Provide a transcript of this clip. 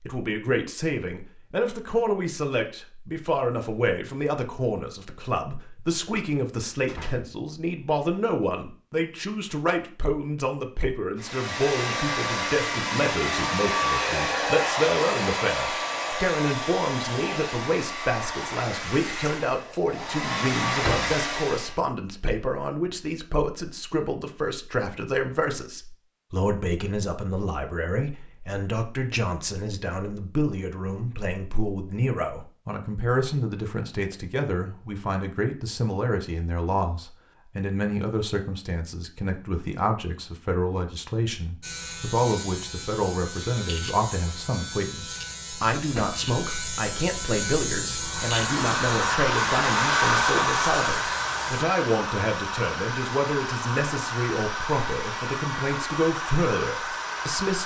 It will be a great saving, and if the corner we select be far enough away from the other corners of the club, the squeaking of the slate pencils need bother no one. They choose to write poems on the paper instead of boring people to death with letters, as most of us do. That's their own affair. Karen informs me that the wastebaskets last week turned out 42 reams of our best correspondence paper on which these poets had scribbled the first draft of their verses. Lord Bacon is up in the library, and Dr. Johnson is down in the billiard room playing pool with Nero. On a comparison of the different states together, we find a great dissimilarity in their laws, and in many other circumstances connected with the objects of federal legislation, with all of which the federal representatives ought to have some acquaintance. I do not smoke, I can't play billiards, and I do not know a tray of diamonds from a silver salver. What I want to have determined is whether it is necessary or proper for the complaints to go further. Smith's